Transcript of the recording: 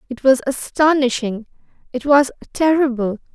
It was astonishing. It was terrible.